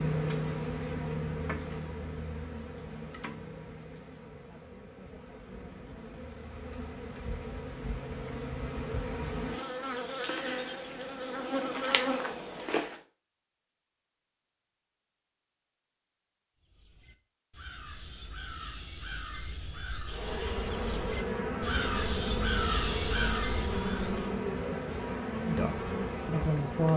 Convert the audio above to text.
Dust.